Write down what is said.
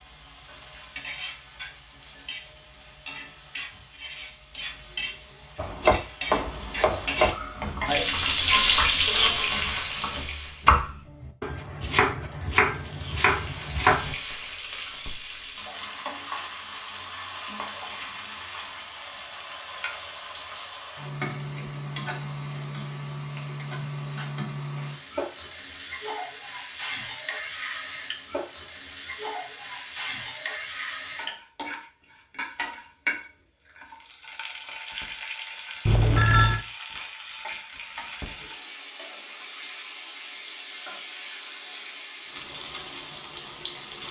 (no speech)